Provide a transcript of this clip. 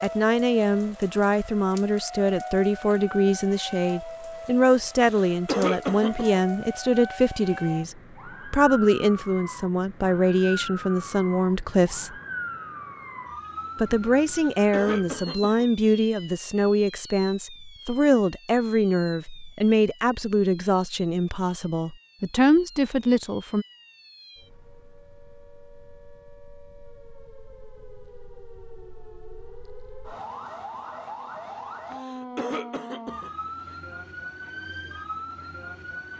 At 9 a.m. the dry thermometer stood at 34 degrees in the shade and rose steadily until at 1 p.m. it stood at 50 degrees, probably influenced somewhat by radiation from the sun-warmed cliffs. But the bracing air and the sublime beauty of the snowy expanse thrilled every nerve and made absolute exhaustion impossible. The terms differed little from